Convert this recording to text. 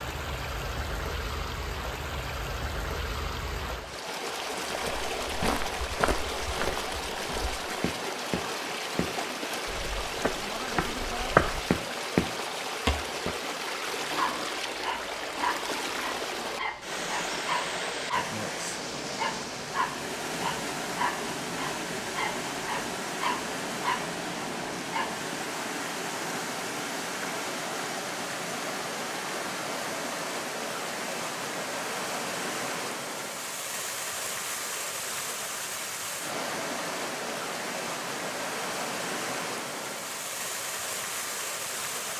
(no speech)